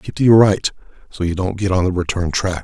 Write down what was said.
keep to your right so you don't get on the return track.